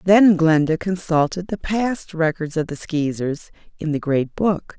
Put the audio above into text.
Then Glenda consulted the past records of the Skeezers in the Great Book